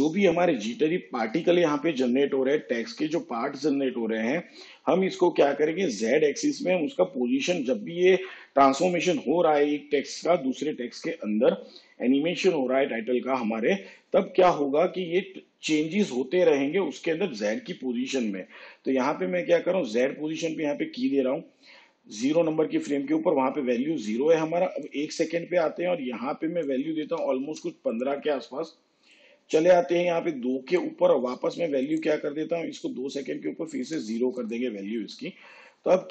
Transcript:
जो भी हमारे जिटरी पार्टिकल यहाँ पे जनरेट हो रहे हैं, टेक्स्ट के जो पार्ट जनरेट हो रहे हैं, हम इसको क्या करेंगे, जेड एक्सिस में उसका पोजीशन, जब भी ये ट्रांसफॉर्मेशन हो रहा है एक टेक्स्ट का दूसरे टेक्स्ट के अंदर, एनिमेशन हो रहा है टाइटल का हमारे, तब क्या होगा कि ये चेंजेस होते रहेंगे उसके अंदर जेड की पोजीशन में। तो यहाँ पे मैं क्या कर रहा हूँ, जेड पोजीशन पे यहाँ पे की दे रहा हूँ 0 नंबर की फ्रेम के ऊपर, वहां पे वैल्यू 0 है हमारा। अब 1 सेकेंड पे आते हैं और यहाँ पे मैं वैल्यू देता हूँ ऑलमोस्ट कुछ 15 के आसपास। चले आते हैं यहाँ पे 2 के ऊपर और वापस मैं वैल्यू क्या कर देता हूँ, इसको 2 सेकेंड के ऊपर फिर से 0 कर देंगे वैल्यू इसकी। तो अब